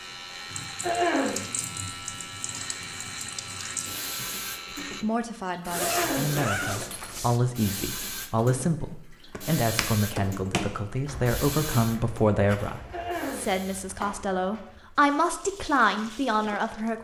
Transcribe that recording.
Mortified by it. In America, all is easy, all is simple, and as for mechanical difficulties, they are overcome before they arrive, said Mrs. Costello. I must decline the honor of her